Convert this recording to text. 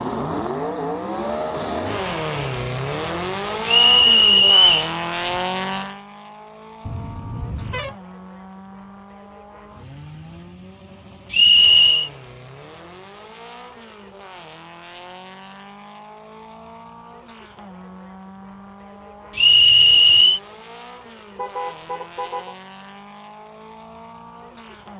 (no speech)